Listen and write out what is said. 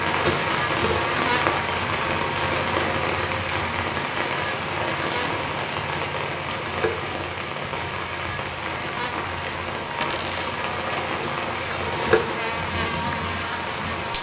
(no speech)